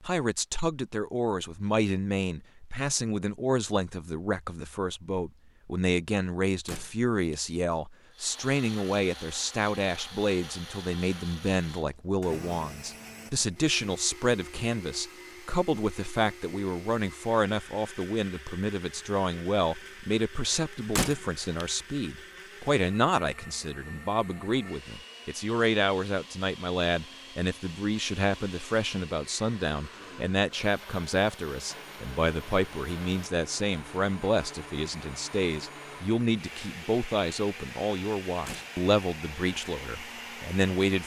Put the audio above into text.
Pirates tugged at their oars with might and main, passing within oar's length of the wreck of the first boat, when they again raised a furious yell, straining away at their stout ash blades until they made them bend like willow wands. This additional spread of canvas, coupled with the fact that we were running far enough off the wind to permit of its drawing well, made a perceptible difference in our speed. Quite a knot, I considered, and Bob agreed with me. "It's your 8 hours out tonight, my lad, and if the breeze should happen to freshen about sundown, and that chap comes after us, and by the piper he means that same, for I'm blessed if he isn't in stays, you'll need to keep both eyes open all your watch." Leveled the breech loader, and then waited